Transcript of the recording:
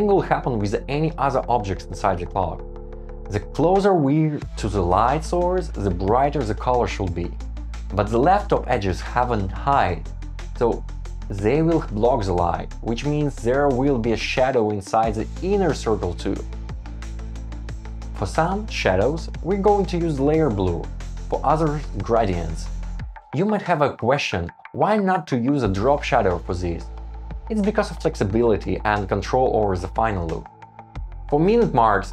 will happen with any other objects inside the cloud. The closer we're to the light source, the brighter the color should be. But the left-top edges have a height, so they will block the light, which means there will be a shadow inside the inner circle too. For some shadows, we're going to use layer blur, for others gradients. You might have a question, why not to use a drop shadow for these? It's because of flexibility and control over the final look. For minute marks,